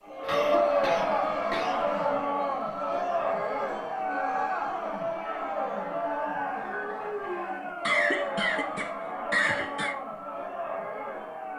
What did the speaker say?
(no speech)